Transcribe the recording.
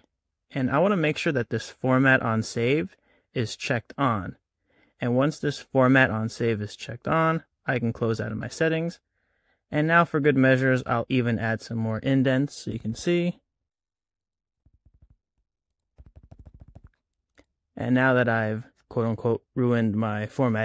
And I want to make sure that this format on save is checked on. And once this format on save is checked on, I can close out of my settings. And now for good measures, I'll even add some more indents so you can see. And now that I've quote unquote ruined my format